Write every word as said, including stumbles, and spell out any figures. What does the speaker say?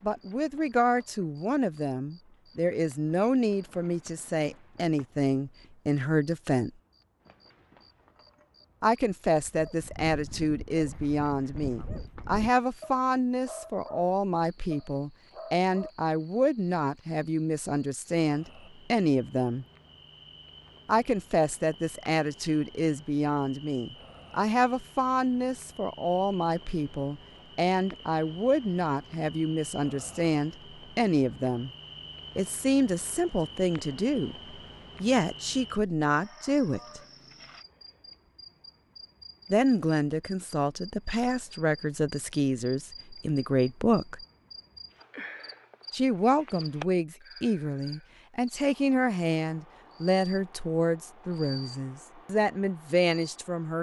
But with regard to one of them, there is no need for me to say anything in her defense. I confess that this attitude is beyond me. I have a fondness for all my people, and I would not have you misunderstand any of them. I confess that this attitude is beyond me. I have a fondness for all my people, and I would not have you misunderstand any of them. It seemed a simple thing to do, yet she could not do it. Then Glenda consulted the past records of the Skeezers in the Great Book. She welcomed Wiggs eagerly, and taking her hand, led her towards the roses that vanished from her